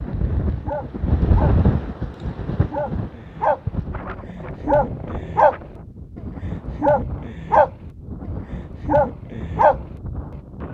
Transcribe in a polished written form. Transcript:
(no speech)